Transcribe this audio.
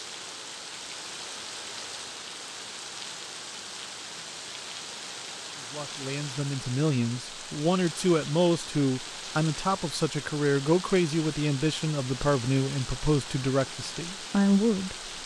Luck lands them into millions, one or two at most who, on the top of such a career, go crazy with the ambition of the parvenu and propose to direct the state. I would.